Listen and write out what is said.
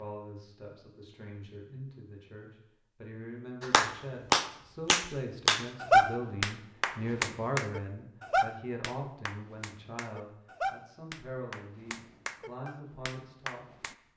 follow the steps of the stranger into the church, but he remembered the shed, so placed against the building near the farther end, that he had often, when a child, at some peril indeed, climbed upon its top